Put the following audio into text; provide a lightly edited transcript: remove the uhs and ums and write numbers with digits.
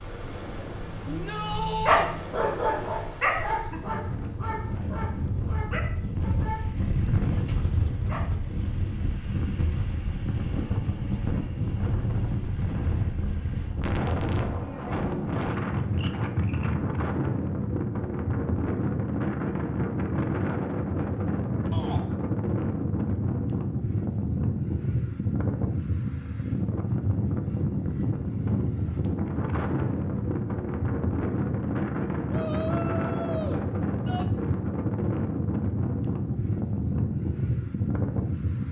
No! Really cool. Woo! So